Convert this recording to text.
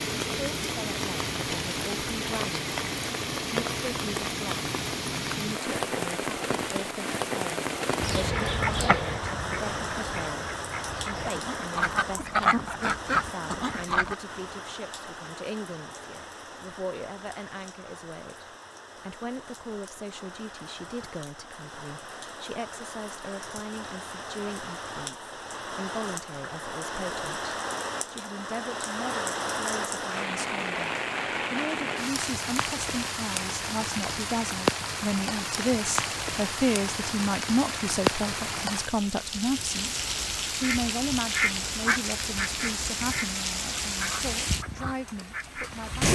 First develop life on an open ground. Mixture uses rock. Nature manufactured earth and soil. The soil. And faith in one of the best plants left in the south. I knew that a fleet of ships would come to England this year, before ever an anchor is weighed. And when at the call of social duty she did go into company, she exercised a refining and subduing influence, involuntary as it was potent. She had endeavoured to moderate the flows of her own splendour, in order that Lucy's unaccustomed eyes might not be dazzled, and then add to this her fears that he might not be so perfect in his conduct when absent. We may well imagine Lady Lufton's pleased to have him there at Court, drive me, put my back